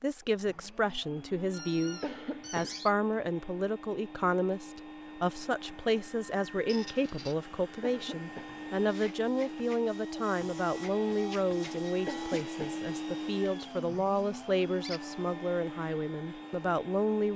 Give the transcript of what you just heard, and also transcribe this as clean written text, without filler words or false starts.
This gives expression to his view, as farmer and political economist, of such places as were incapable of cultivation, and of the general feeling of the time about lonely roads and waste places as the fields for the lawless labors of smuggler and highwayman, about lonely